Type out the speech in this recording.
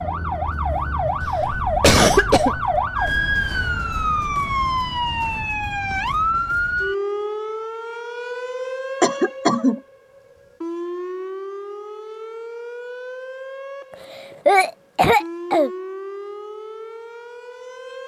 (no speech)